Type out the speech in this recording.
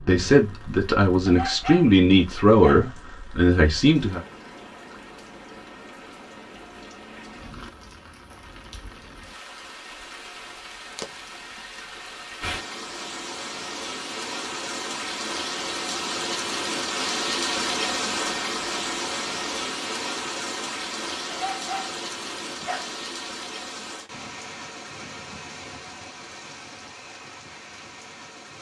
They said that I was an extremely neat thrower and that I seemed to have...